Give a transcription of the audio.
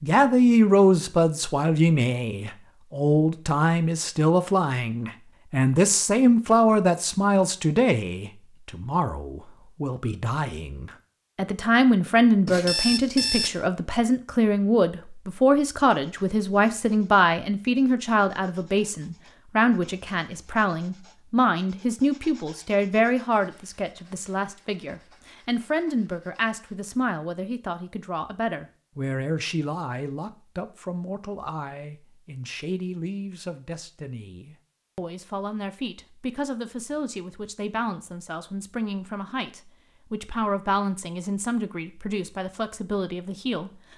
Gather ye rosebuds while ye may, old time is still a-flying, and this same flower that smiles today, tomorrow will be dying. At the time when Frendenberger painted his picture of the peasant clearing wood before his cottage with his wife sitting by and feeding her child out of a basin, round which a cat is prowling, Mind, his new pupil, stared very hard at the sketch of this last figure, and Frendenberger asked with a smile whether he thought he could draw a better. Where'er she lie, locked up from mortal eye, in shady leaves of destiny. Boys fall on their feet, because of the facility with which they balance themselves when springing from a height, which power of balancing is in some degree produced by the flexibility of the heel,